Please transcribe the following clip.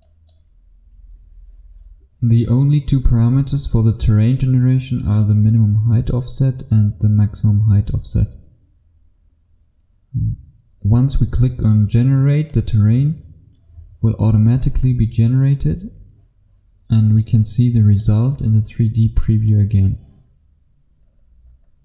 The only two parameters for the terrain generation are the minimum height offset and the maximum height offset. Once we click on generate, the terrain will automatically be generated and we can see the result in the 3D preview again.